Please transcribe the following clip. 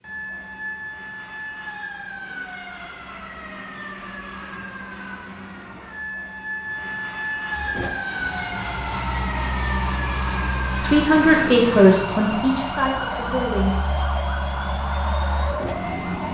$300 acres on each side of the buildings